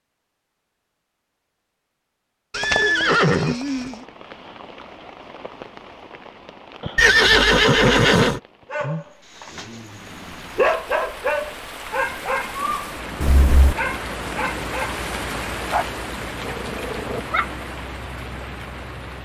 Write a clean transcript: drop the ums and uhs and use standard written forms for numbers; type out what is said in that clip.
(no speech)